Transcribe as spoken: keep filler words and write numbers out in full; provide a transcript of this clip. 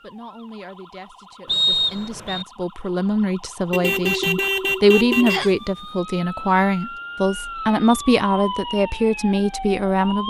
But not only are they destitute of this indispensable preliminary to civilization, they would even have great difficulty in acquiring it. And it must be added that they appear to me to be irremediable